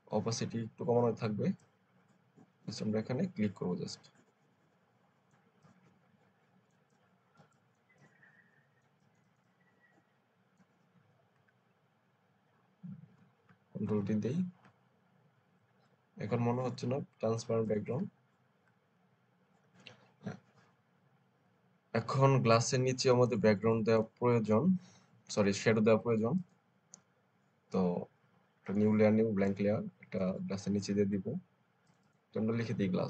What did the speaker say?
Opacity একটু কমানো থাকবে। আমরা এখানে ক্লিক করব জাস্ট। কন্ট্রোল-টি দেই। এখন মনে হচ্ছে না ট্রান্সপারেন্ট ব্যাকগ্রাউন্ড। এখন গ্লাসের নিচে আমাদের ব্যাকগ্রাউন্ড দেওয়া প্রয়োজন, সরি শ্যাডো দেওয়া প্রয়োজন। তো একটা new layer new, blank layer, এটা গ্লাসের নিচে দিয়ে দিব। তো আমরা লিখে দিই গ্লাস।